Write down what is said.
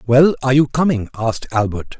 "Well, are you coming?" asked Albert.